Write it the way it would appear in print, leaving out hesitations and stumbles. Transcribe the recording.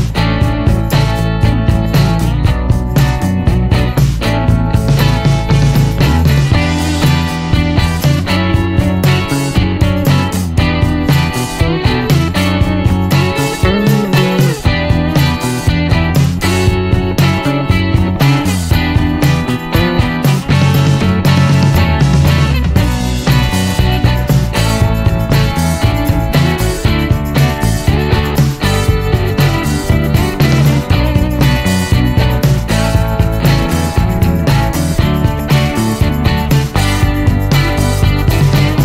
(no speech)